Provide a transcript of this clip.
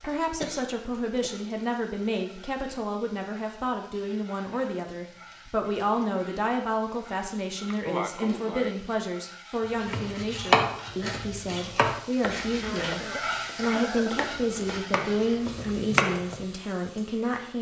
Perhaps if such a prohibition had never been made, Capitola would never have thought of doing the one or the other, but we all know the diabolical fascination there is in forbidding pleasures for young human nature. He said, "We are few here, and I have been kept busy with the brewing and eating in town, and cannot